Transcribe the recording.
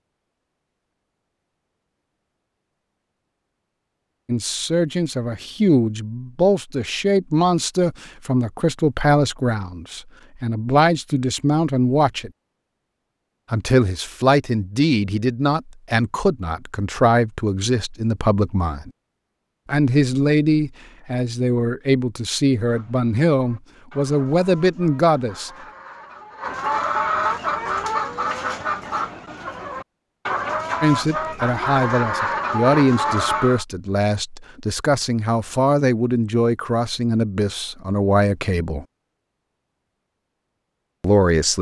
Insurgents of a huge, bolster-shaped monster from the Crystal Palace grounds, and obliged to dismount and watch it. Until his flight, indeed, he did not and could not contrive to exist in the public mind. And his lady, as they were able to see her at Bun Hill, was a weather-bitten goddess. It at a high velocity. The audience dispersed at last, discussing how far they would enjoy crossing an abyss on a wire cable. Gloriously